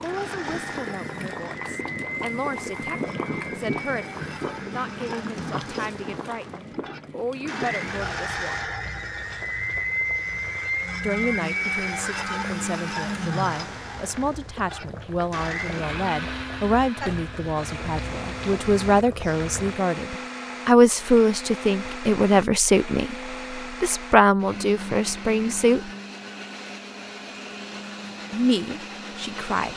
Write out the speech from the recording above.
There was a wistful note in her voice, and Lawrence detected it, said hurriedly, not giving himself time to get frightened, "Oh, you'd better go to this one." During the night between the 16th and 17th of July, a small detachment, well armed and well led, arrived beneath the walls of Padua, which was rather carelessly guarded. I was foolish to think it would ever suit me. This brown will do for a spring suit. "Me," she cried,